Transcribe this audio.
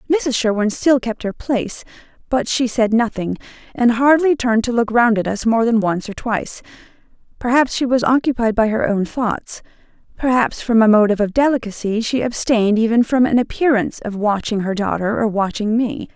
Mrs. Sherwin still kept her place, but she said nothing, and hardly turned to look round at us more than once or twice. Perhaps she was occupied by her own thoughts. Perhaps from a motive of delicacy she abstained even from an appearance of watching her daughter or watching me.